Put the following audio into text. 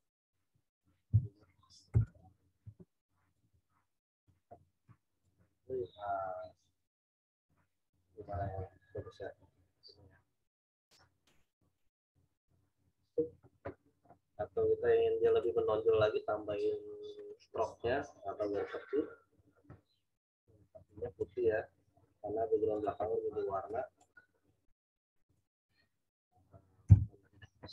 Atau kita ingin dia lebih menonjol lagi, tambahin stroke-nya atau biar kecil. Ini putih ya, karena background belakangnya jadi warna.